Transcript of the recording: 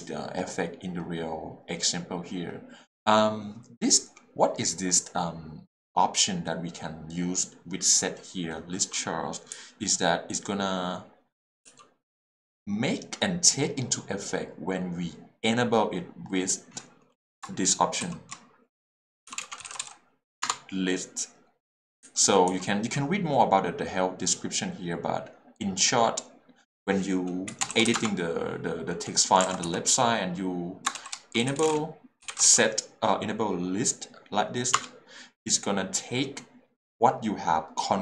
effect in the real example here. What is this option that we can use with set here, list charts, is that it's gonna make and take into effect when we enable it with this option, list. So you can read more about it, the help description here, but in short, when you editing the text file on the left side and you enable enable list like this, it's gonna take what you have